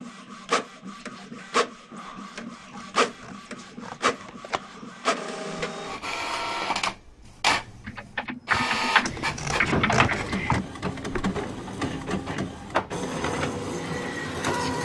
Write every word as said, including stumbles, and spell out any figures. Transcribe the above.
(no speech)